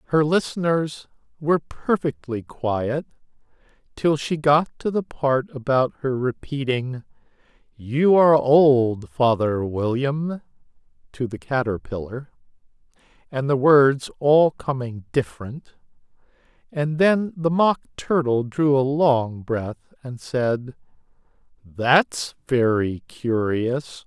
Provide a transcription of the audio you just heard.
Her listeners were perfectly quiet till she got to the part about her repeating, "You are old, Father William," to the caterpillar, and the words all coming different. And then the Mock Turtle drew a long breath and said, "That's very curious.